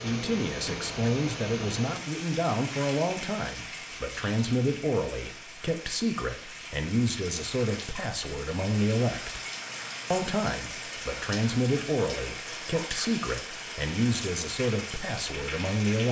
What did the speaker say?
Rutinius explains that it was not written down for a long time, but transmitted orally, kept secret, and used as a sort of password among the elect. Long time, but transmitted orally, kept secret, and used as a sort of password among the elect.